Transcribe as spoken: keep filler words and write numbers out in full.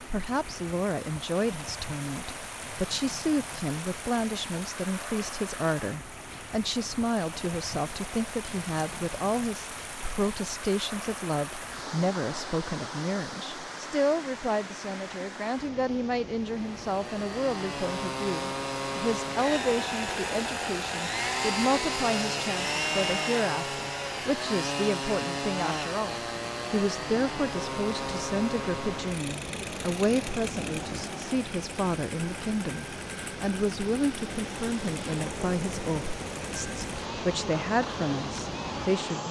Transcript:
Perhaps Laura enjoyed his torment, but she soothed him with blandishments that increased his ardor, and she smiled to herself to think that he had, with all his protestations of love, never spoken of marriage. Still, replied the senator, granting that he might injure himself in a worldly point of view, his elevation to education would multiply his chances for the hereafter, which is the important thing after all. He was therefore disposed to send Agrippa Junior away presently to succeed his father in the kingdom, and was willing to confirm him in it by his oath, which they had from us they should